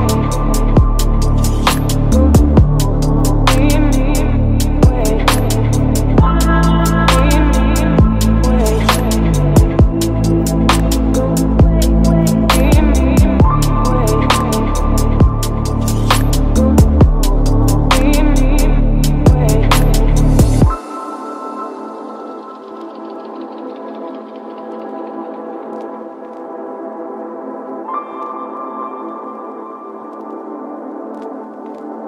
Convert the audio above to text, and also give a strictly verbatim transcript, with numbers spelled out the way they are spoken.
(no speech)